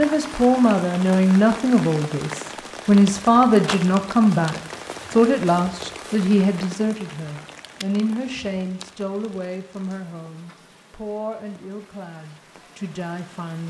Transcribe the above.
of his poor mother, knowing nothing of all this, when his father did not come back, thought at last that he had deserted her, and in her shame stole away from her home, poor and ill-clad, to die finally.